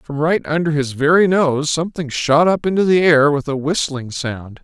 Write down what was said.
From right under his very nose, something shot up into the air with a whistling sound.